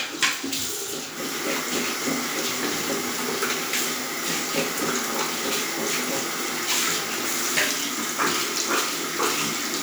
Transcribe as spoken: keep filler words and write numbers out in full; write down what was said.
(no speech)